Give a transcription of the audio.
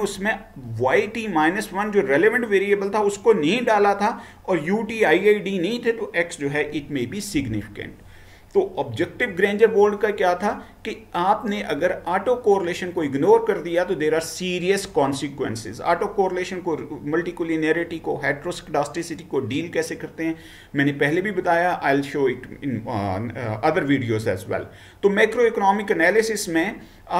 उसमें yt-1 जो relevant variable था उसको नहीं डाला था और UTIID नहीं थे, तो x जो है इट मे बी सिग्निफिकेंट। तो ऑब्जेक्टिव ग्रेंजर बोल्ड का क्या था कि आपने अगर ऑटो कोरिलेशन को इग्नोर कर दिया तो there are serious consequences. Auto correlation को, मल्टीकोलिनियरिटी को, हेट्रोस्केडास्टिसिटी को डील कैसे करते हैं मैंने पहले भी बताया, I will show it in other videos as well. तो मैक्रो इकोनॉमिक एनालिसिस में